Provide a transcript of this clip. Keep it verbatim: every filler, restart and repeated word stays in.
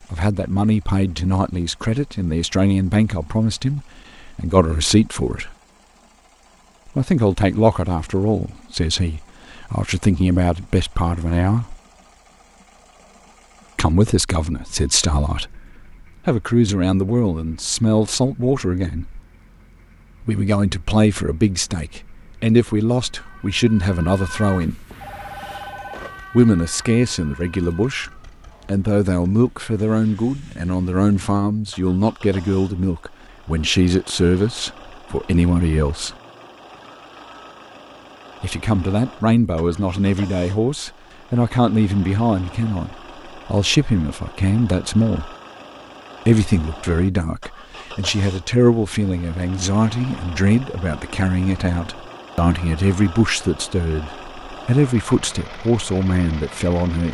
I've had that money paid to Knightley's credit in the Australian bank I promised him, and got a receipt for it. I think I'll take Lockett after all, says he, after thinking about it best part of an hour. Come with us, Governor, said Starlight. Have a cruise around the world and smell salt water again. We were going to play for a big stake, and if we lost, we shouldn't have another throw-in. Women are scarce in the regular bush, and though they'll milk for their own good and on their own farms, you'll not get a girl to milk when she's at service for anybody else. If you come to that, Rainbow is not an everyday horse, and I can't leave him behind, can I? I'll ship him if I can, that's more. Everything looked very dark, and she had a terrible feeling of anxiety and dread about the carrying it out, darting at every bush that stirred, at every footstep, horse or man, that fell on her